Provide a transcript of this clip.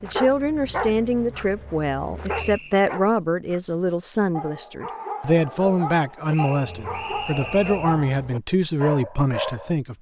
The children are standing the trip well, except that Robert is a little sun-blistered. They had fallen back unmolested, for the Federal Army had been too severely punished to think of